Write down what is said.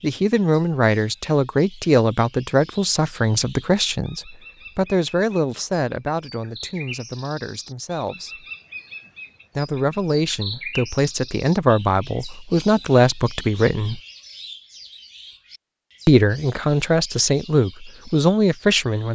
The heathen Roman writers tell a great deal about the dreadful sufferings of the Christians, but there is very little said about it on the tombs of the martyrs themselves. Now the Revelation, though placed at the end of our Bible, was not the last book to be written. Peter, in contrast to St. Luke, was only a fisherman when